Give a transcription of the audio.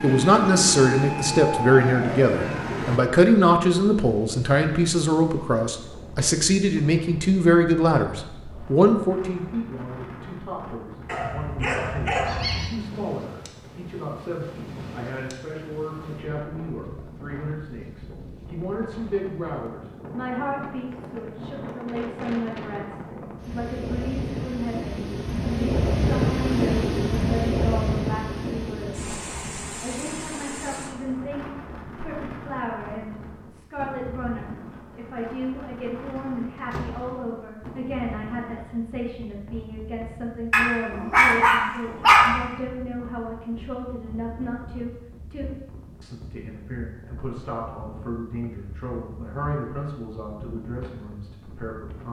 It was not necessary to make the steps very near together, and by cutting notches in the poles and tying pieces of rope across, I succeeded in making 2 very good ladders. One 14 feet long with 2 top doors, one 2 small ladders, each about 7 feet. I had a special order from the chap in New York, 300 snakes. He wanted some big growlers. My heart beats so it shook the lace on my breast, like a breeze from heaven. I didn't find myself even think perfect flower and scarlet runner. If I do, I get warm and happy all over. Again, I have that sensation of being against something warm and cold and good, and I don't know how I controlled it enough not to interfere and put a stop to all further danger and trouble by hurrying the principals off to the dressing rooms to prepare for the